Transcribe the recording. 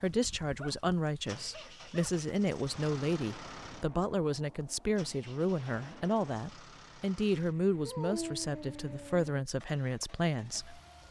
Her discharge was unrighteous. Mrs. Innitt was no lady. The butler was in a conspiracy to ruin her, and all that. Indeed, her mood was most receptive to the furtherance of Henriette's plans.